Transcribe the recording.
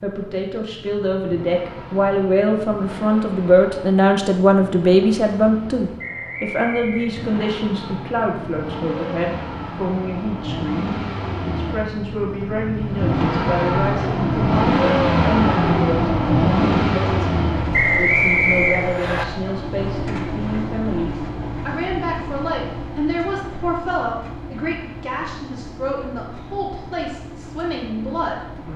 A potato spilled over the deck, while a wail from the front of the boat announced that one of the babies had bumped too. If under these conditions a cloud floats overhead, forming a heat screen, its presence will be readily noticed by the rising thermometer and the which seems no better than a snail's pace to the cleaning family. I ran back for light, and there was the poor fellow, a great gash in his throat and the whole place swimming in blood.